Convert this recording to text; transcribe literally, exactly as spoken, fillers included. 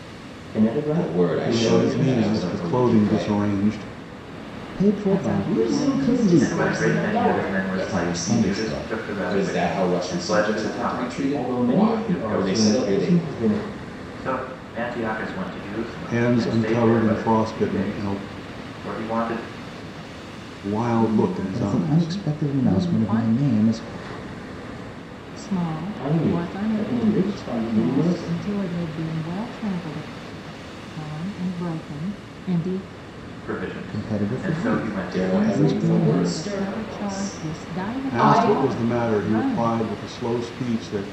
That word I showed you that is the clothing disarranged. Page four five. What is that how Russian subjects are treated? Why? Are they celebrating? So Antiochus went to Jews. Hands uncovered and frostbitten. You know, where he wanted. Wild look in his eyes. An unexpected announcement of my name is small. Was unable to reach the nest until it had been well trampled upon and broken. Empty. Provision. Competitive. And so he went to asked what was the matter. He replied with a slow speech that